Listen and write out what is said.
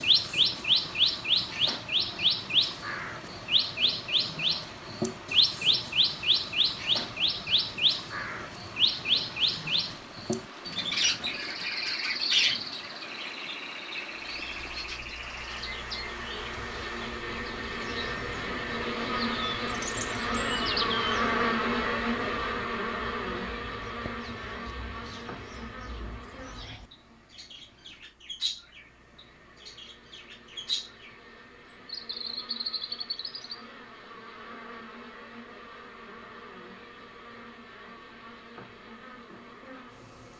(no speech)